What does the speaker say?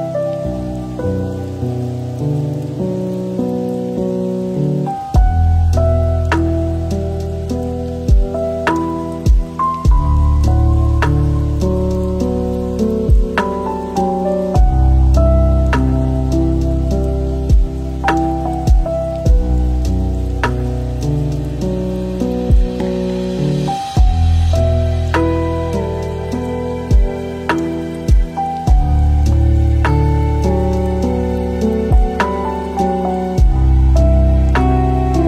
(no speech)